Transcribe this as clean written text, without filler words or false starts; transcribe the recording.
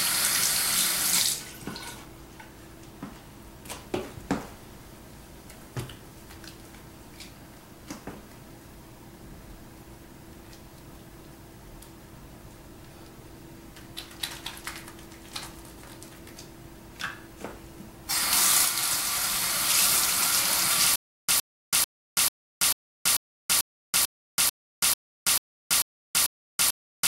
(no speech)